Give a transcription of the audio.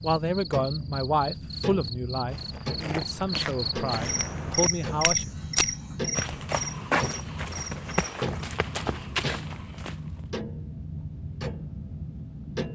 While they were gone, my wife, full of new life, and with some show of pride, told me how I should